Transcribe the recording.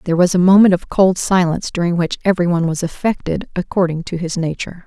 There was a moment of cold silence during which everyone was affected according to his nature.